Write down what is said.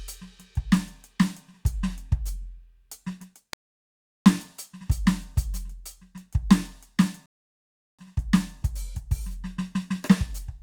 (no speech)